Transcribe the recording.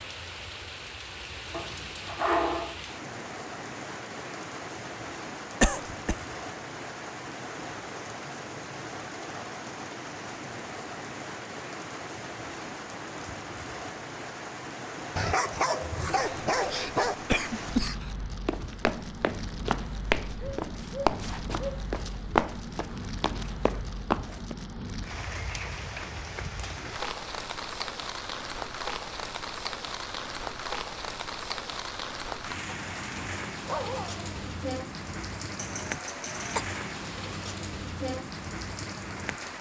(no speech)